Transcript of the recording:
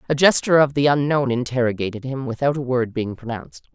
A gesture of the unknown interrogated him without a word being pronounced.